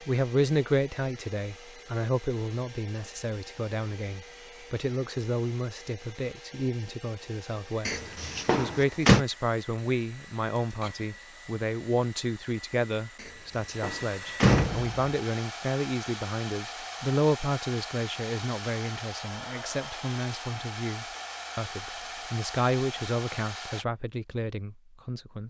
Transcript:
We have risen a great height today, and I hope it will not be necessary to go down again, but it looks as though we must dip a bit even to go to the southwest. It was greatly to my surprise when we, my own party, with a 1, 2, 3 together, started our sledge, and we found it running fairly easily behind us. The lower part of this glacier is not very interesting, except from a nice point of view, and the sky, which was overcast, has rapidly cleared in consequence.